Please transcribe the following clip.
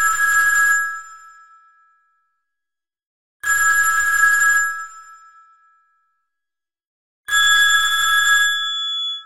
(no speech)